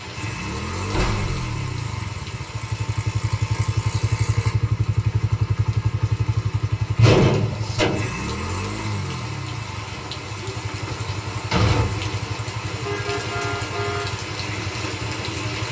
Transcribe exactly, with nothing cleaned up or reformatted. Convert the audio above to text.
(no speech)